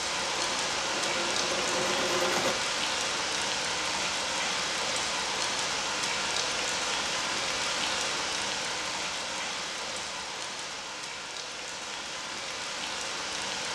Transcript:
(no speech)